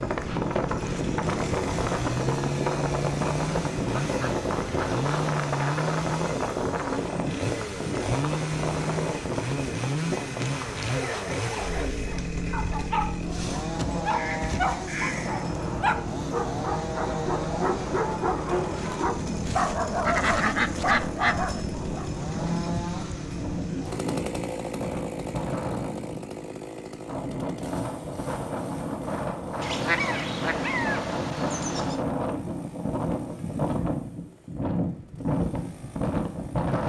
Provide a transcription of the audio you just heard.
(no speech)